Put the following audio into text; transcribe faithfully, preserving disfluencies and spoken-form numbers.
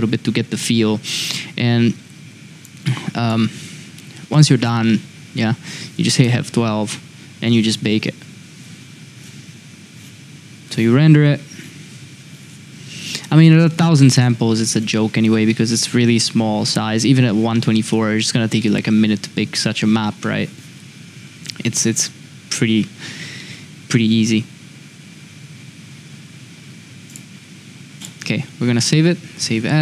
a little bit to get the feel. And um, once you're done, yeah, you just hit F twelve and you just bake it. So you render it. I mean, at a thousand samples, it's a joke anyway, because it's really small size. Even at one twenty-four, it's gonna take you like a minute to pick such a map, right? It's it's pretty pretty easy. Okay, we're gonna save it. Save as.